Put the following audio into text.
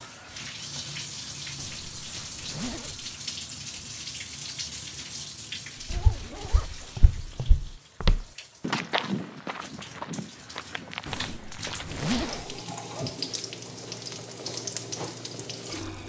(no speech)